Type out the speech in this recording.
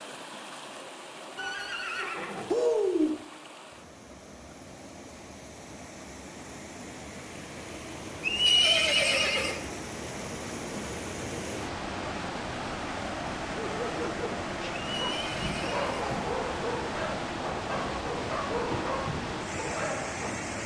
(no speech)